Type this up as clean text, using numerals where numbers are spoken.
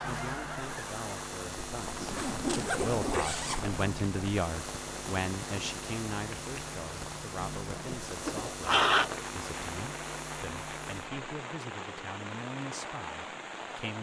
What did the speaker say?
Adriana thanked the doll for her advice, took the oil pot, and went into the yard, when, as she came nigh the first jar, the robber within said softly, "Is it you?" And he who had visited the town in the morning as spy came